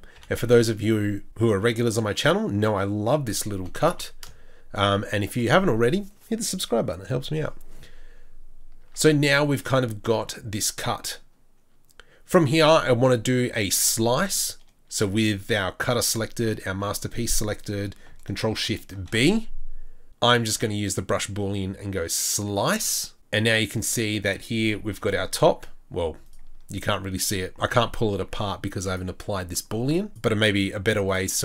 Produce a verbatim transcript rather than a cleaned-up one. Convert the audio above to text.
And for those of you who are regulars on my channel, know I love this little cut. Um, and if you haven't already, hit the subscribe button, it helps me out. So now we've kind of got this cut. From here, I want to do a slice. So with our cutter selected, our masterpiece selected, Control Shift B, I'm just going to use the brush boolean and go slice. And now you can see that here we've got our top. Well, you can't really see it. I can't pull it apart because I haven't applied this boolean, but it may be a better way so